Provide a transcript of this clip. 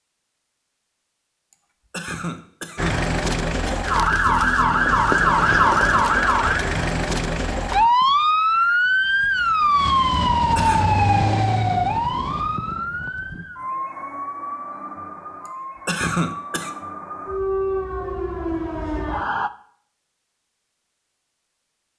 (no speech)